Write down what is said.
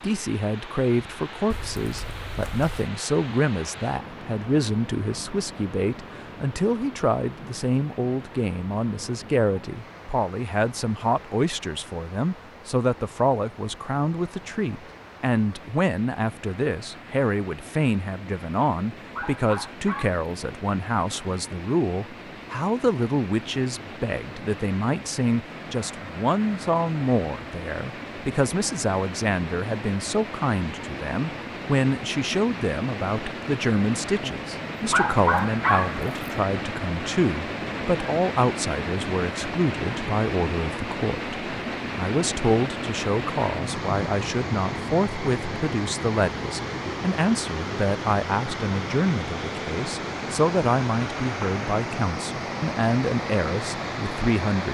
Easyhead craved for corpses, but nothing so grim as that had risen to his whiskey bait until he tried the same old game on Mrs. Garrity. Polly had some hot oysters for them, so that the frolic was crowned with a treat. And when, after this, Harry would fain have driven on, because 2 carols at one house was the rule, how the little witches begged that they might sing just one song more there, because Mrs. Alexander had been so kind to them when she showed them about the German stitches. Mr. Cullen and Albert tried to come too, but all outsiders were excluded by order of the court. I was told to show cause why I should not forthwith produce the letters, and answered that I asked an adjournment of the case so that I might be heard by counsel, and an heiress with 300